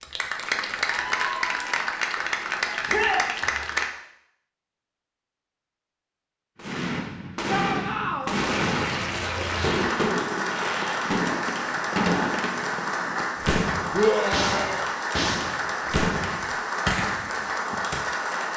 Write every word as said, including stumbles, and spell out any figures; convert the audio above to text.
Yeah.